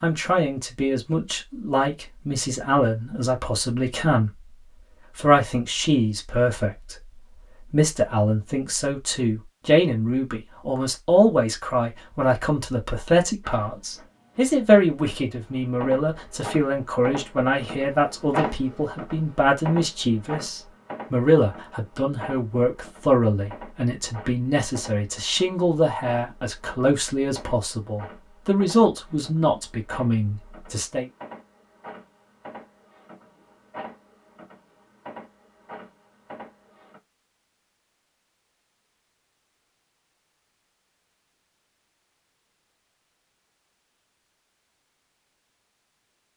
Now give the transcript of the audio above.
I'm trying to be as much like Mrs. Allen as I possibly can, for I think she's perfect. Mr. Allen thinks so too. Jane and Ruby almost always cry when I come to the pathetic parts. Is it very wicked of me, Marilla, to feel encouraged when I hear that other people have been bad and mischievous? Marilla had done her work thoroughly, and it had been necessary to shingle the hair as closely as possible. The result was not becoming, to state.